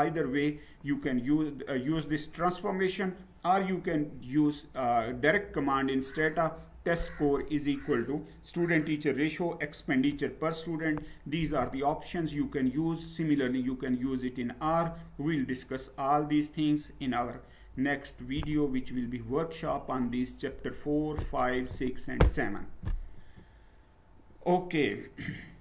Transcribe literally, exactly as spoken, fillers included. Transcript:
Either way, you can use, uh, use this transformation, or you can use uh, direct command in Stata. Test score is equal to student teacher ratio, expenditure per student. These are the options you can use. Similarly, you can use it in R. We'll discuss all these things in our next video, which will be workshop on these chapter four, five, six, and seven. Okay.